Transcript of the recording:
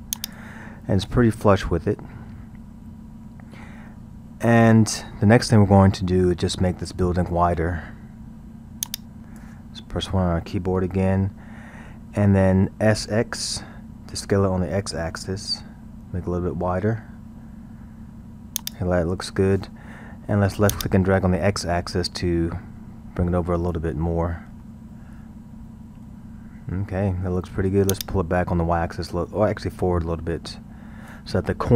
and it's pretty flush with it. And the next thing we're going to do is just make this building wider. Just press 1 on our keyboard again, and then SX to scale it on the X-axis. Make it a little bit wider. Okay, that looks good. And let's left click and drag on the X-axis to bring it over a little bit more. Okay, that looks pretty good. Let's pull it back on the Y-axis, or actually forward a little bit, so that the corner